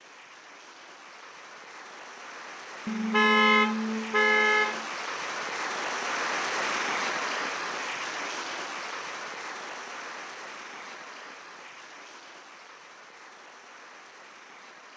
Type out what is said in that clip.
(no speech)